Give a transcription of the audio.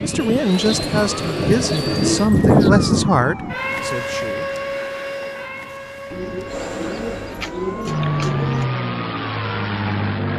Mr. Wren just has to be busy with something, bless his heart, said she.